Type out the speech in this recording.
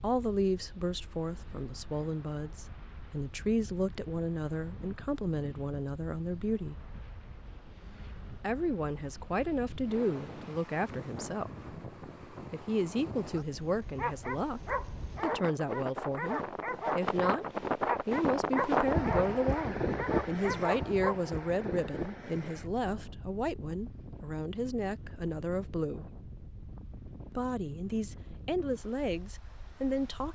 All the leaves burst forth from the swollen buds, and the trees looked at one another and complimented one another on their beauty. Everyone has quite enough to do to look after himself. If he is equal to his work and has luck, it turns out well for him. If not, he must be prepared to go to the wall. In his right ear was a red ribbon, in his left a white one, around his neck another of blue. Body and these endless legs, and then talk